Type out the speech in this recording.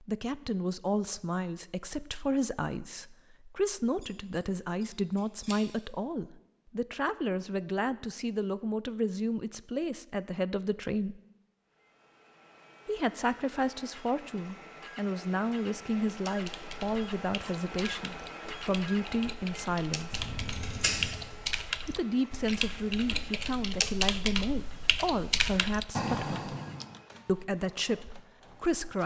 The captain was all smiles except for his eyes. Chris noted that his eyes did not smile at all. The travelers were glad to see the locomotive resume its place at the head of the train. He had sacrificed his fortune and was now risking his life, all without hesitation, from duty in silence. With a deep sense of relief, he found that he liked them all, perhaps but one. "Look at that ship," Chris cried.